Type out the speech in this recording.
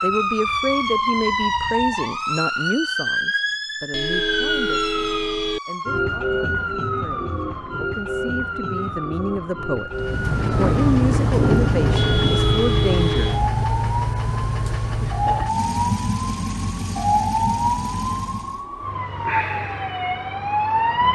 They will be afraid that he may be praising not new songs, but a new kind of song. And this praise will conceive to be the meaning of the poet. For in musical innovation is full of danger.